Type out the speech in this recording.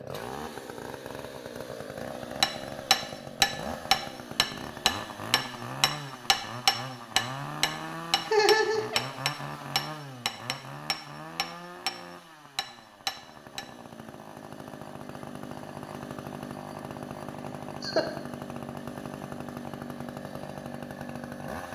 (no speech)